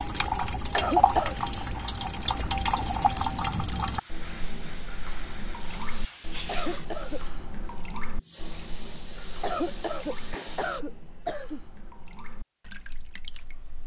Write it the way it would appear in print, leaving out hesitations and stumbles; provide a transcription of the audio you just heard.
(no speech)